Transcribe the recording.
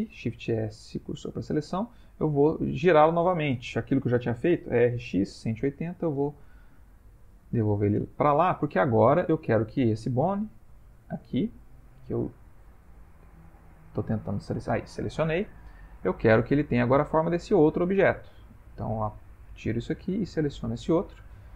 Shift S cursor para seleção, eu vou girá-lo novamente. Aquilo que eu já tinha feito é RX 180, eu vou devolver ele para lá, porque agora eu quero que esse bone aqui, que eu estou tentando selecionar, selecionei, eu quero que ele tenha agora a forma desse outro objeto. Então, tiro isso aqui e seleciono esse outro.